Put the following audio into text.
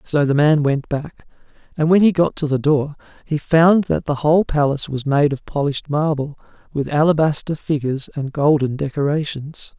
So the man went back, and when he got to the door, he found that the whole palace was made of polished marble, with alabaster figures and golden decorations.